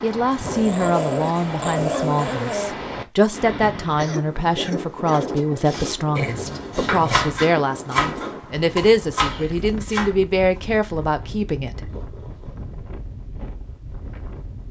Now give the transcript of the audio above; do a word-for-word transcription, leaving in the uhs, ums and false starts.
He had last seen her on the lawn behind the Small House, just at that time when her passion for Crosbie was at the strongest. But Crofts was there last night, and if it is a secret he didn't seem to be very careful about keeping it.